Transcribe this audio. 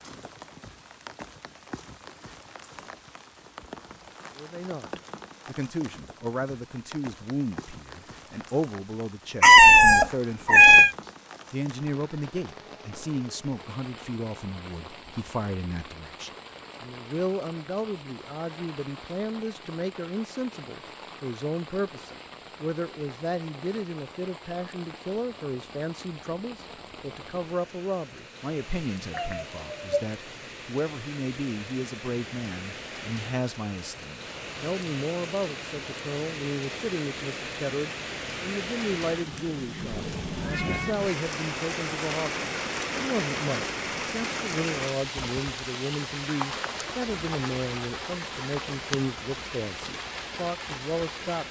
What do they know? The contusion, or rather the contused wound appeared, an oval below the chest between the third and fourth ribs. The engineer opened the gate, and seeing smoke 100 feet off in the wood, he fired in that direction. You will undoubtedly argue that he planned this to make her insensible for his own purposes. Whether it was that he did it in a fit of passion to kill her for his fancied troubles, or to cover up a robbery. My opinion, said Pencroft, is that, whoever he may be, he is a brave man, and he has my esteem. Tell me more about it, said the Colonel, when he was sitting with Mr. Kettering in the dimly lighted jewelry shop, after Sally had been taken to the hospital. It wasn't much, just the little odds and ends that a woman can do better than a man when it comes to making things look fancy. Talk as well as stop,